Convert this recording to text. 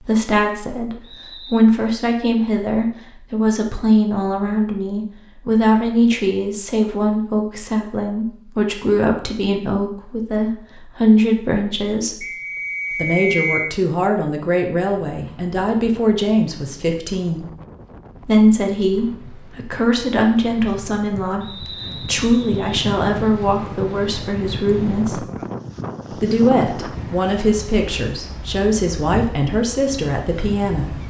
The Stag said, "When first I came hither, there was a plain all around me, without any trees save one oak sapling, which grew up to be an oak with 100 branches." The Major worked too hard on the great railway and died before James was 15. Then said he, "Accursed ungentle son-in-law, truly I shall ever walk the worse for his rudeness." The Duet, one of his pictures, shows his wife and her sister at the piano.